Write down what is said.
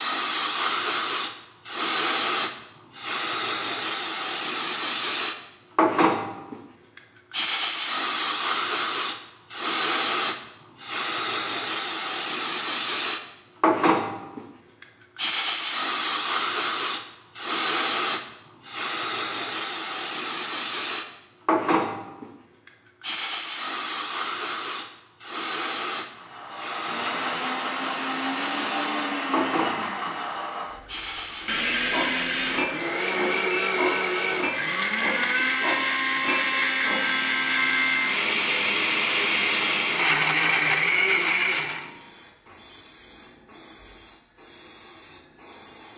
(no speech)